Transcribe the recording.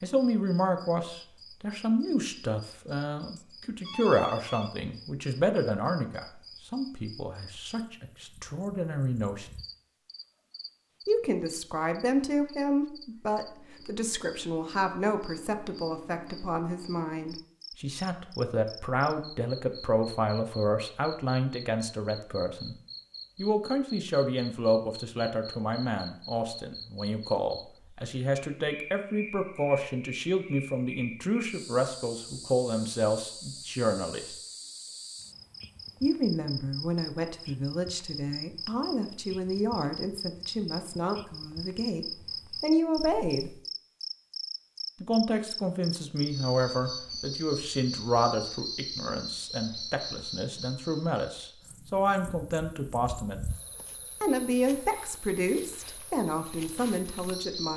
His only remark was, "There's some new stuff, Cuticura or something, which is better than arnica. Some people have such extraordinary notions." You can describe them to him, but the description will have no perceptible effect upon his mind. She sat with that proud, delicate profile of hers outlined against the red curtain. "You will kindly show the envelope of this letter to my man, Austin, when you call, as he has to take every precaution to shield me from the intrusive rascals who call themselves journalists." "You remember when I went to the village today, I left you in the yard and said that you must not go out of the gate, and you obeyed." The context convinces me, however, that you have sinned rather through ignorance and tactlessness than through malice, so I am content to pass the minute. "And of the effects produced, and often some intelligent mind